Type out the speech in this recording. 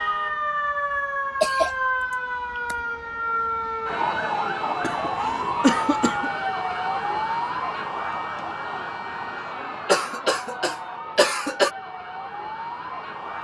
(no speech)